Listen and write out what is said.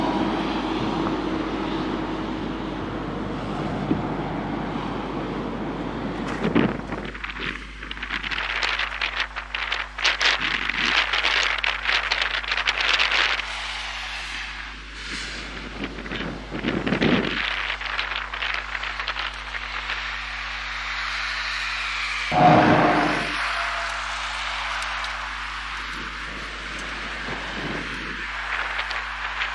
(no speech)